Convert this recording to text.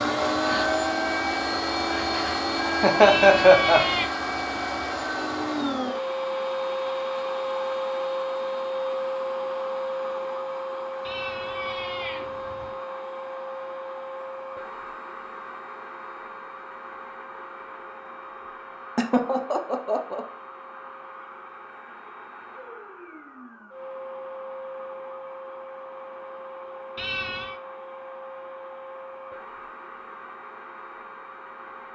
(no speech)